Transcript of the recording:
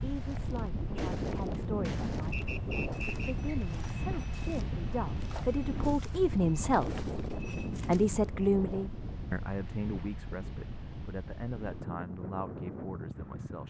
Evil Slimer tried to tell a story that night. The beginning was so fearfully dark that it recalled even himself. And he said gloomily, I obtained a week's respite, but at the end of that time the lout gave orders that my cell